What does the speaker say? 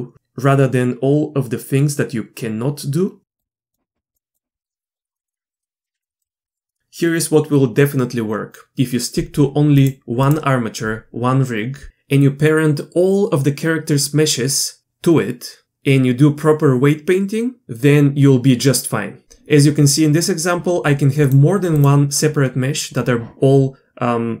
rather than all of the things that you cannot do? Here is what will definitely work. If you stick to only one armature, one rig, and you parent all of the character's meshes to it, and you do proper weight painting, then you'll be just fine. As you can see in this example, I can have more than one separate mesh that are all